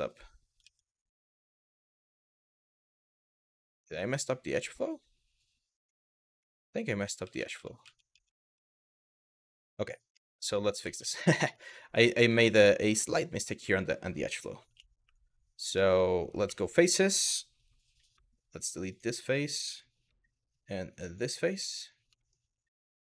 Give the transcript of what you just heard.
up. Did I mess up the edge flow? I think I messed up the edge flow. Okay, so let's fix this. I made a slight mistake here on the edge flow. So let's go faces. Let's delete this face and this face.